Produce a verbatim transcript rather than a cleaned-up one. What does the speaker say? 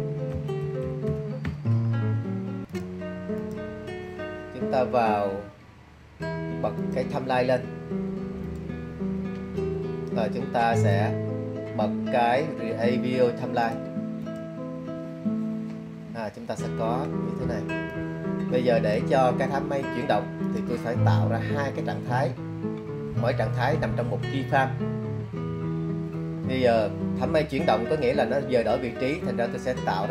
Chúng ta vào bật cái timeline lên, rồi chúng ta sẽ bật cái Create Video Timeline. À, chúng ta sẽ có như thế này. Bây giờ để cho cái đám mây chuyển động thì tôi phải tạo ra hai cái trạng thái, mỗi trạng thái nằm trong một keyframe. Bây giờ đám mây chuyển động có nghĩa là nó giờ đổi vị trí, thành ra tôi sẽ tạo